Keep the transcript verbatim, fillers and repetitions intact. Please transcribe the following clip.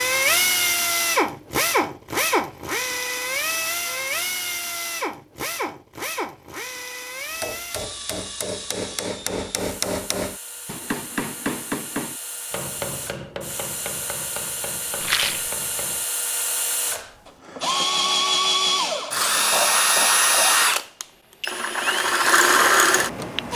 (no speech)